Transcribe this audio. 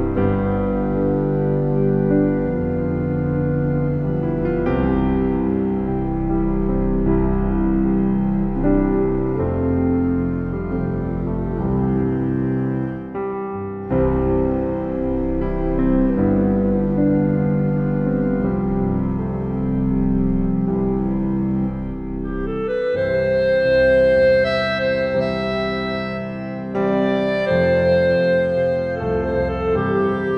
(no speech)